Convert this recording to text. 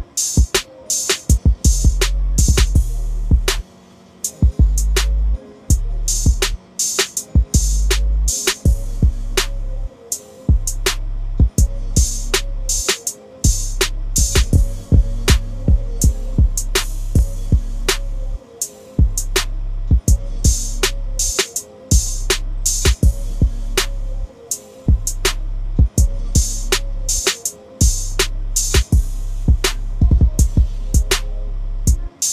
(no speech)